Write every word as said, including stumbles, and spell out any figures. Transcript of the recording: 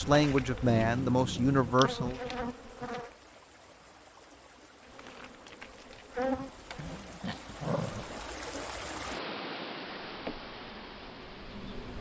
language of man, the most universal.